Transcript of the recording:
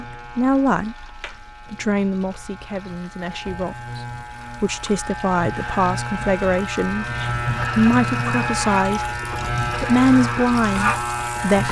Now light, betraying the mossy caverns and ashy rocks, which testified the past conflagration, might have prophesied that man is blind, that